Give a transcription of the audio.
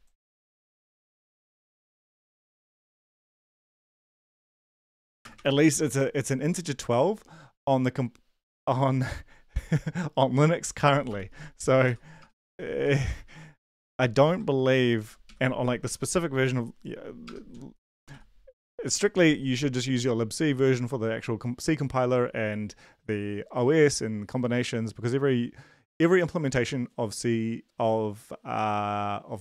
At least it's an integer 12 on the on Linux currently. So I don't believe, and on like the specific version of strictly, you should just use your libc version for the actual C compiler and the OS and combinations, because every implementation of